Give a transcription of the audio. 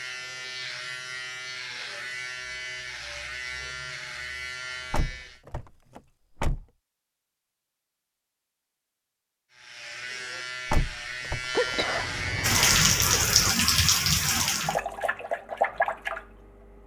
(no speech)